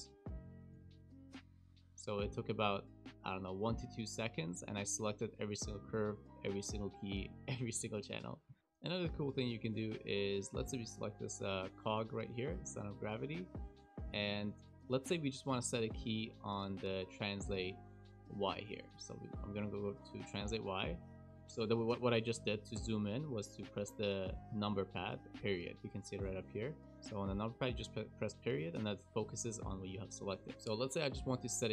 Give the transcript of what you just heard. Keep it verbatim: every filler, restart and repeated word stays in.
So it took about, I don't know, one to two seconds, and I selected every single curve, every single key, every single channel. Another cool thing you can do is, let's say we select this uh, cog right here, center of gravity, and let's say we just want to set a key on the translate Y here. So we, I'm going to go to translate Y. So the, what, what I just did to zoom in was to press the number pad, period. You can see it right up here. So on the number pad, you just press period, and that focuses on what you have selected. So let's say I just want to set